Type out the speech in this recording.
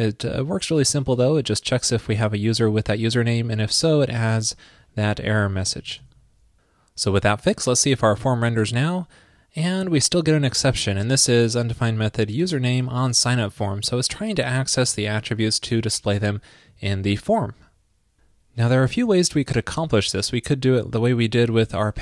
It works really simple though. It just checks if we have a user with that username, and if so, it adds that error message. So with that fixed, let's see if our form renders now, and we still get an exception, and this is undefined method username on signup form. So it's trying to access the attributes to display them in the form. Now there are a few ways we could accomplish this. We could do it the way we did with our